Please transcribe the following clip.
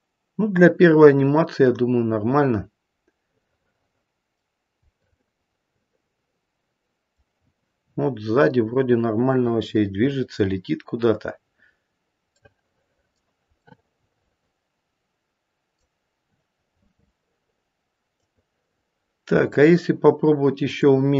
Ну, для первой анимации, я думаю, нормально. Вот сзади вроде нормально вообще и движется, летит куда-то. Так, а если попробовать еще уметь